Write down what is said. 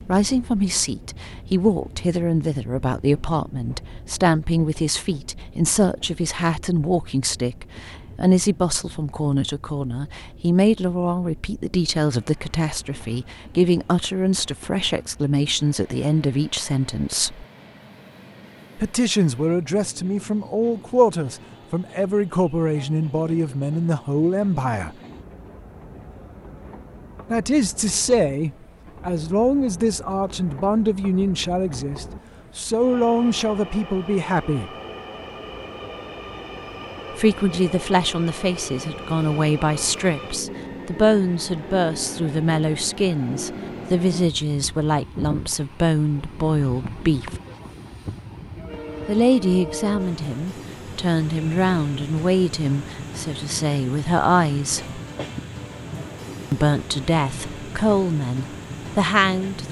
Rising from his seat, he walked hither and thither about the apartment, stamping with his feet in search of his hat and walking stick, and as he bustled from corner to corner, he made Laurent repeat the details of the catastrophe, giving utterance to fresh exclamations at the end of each sentence. Petitions were addressed to me from all quarters, from every corporation and body of men in the whole empire. That is to say, as long as this arch and bond of union shall exist, so long shall the people be happy. Frequently the flesh on the faces had gone away by strips, the bones had burst through the mellow skins, the visages were like lumps of boned, boiled beef. The lady examined him, turned him round and weighed him, so to say, with her eyes. Burnt to death, coal men, the hanged,